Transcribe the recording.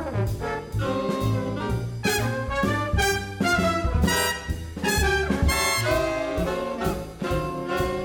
(no speech)